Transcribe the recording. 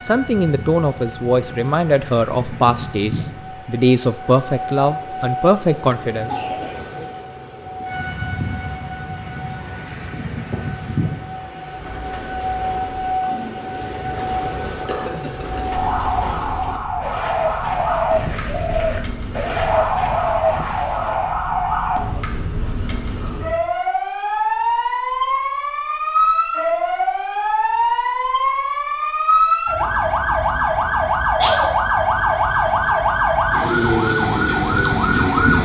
Something in the tone of his voice reminded her of past days, the days of perfect love and perfect confidence.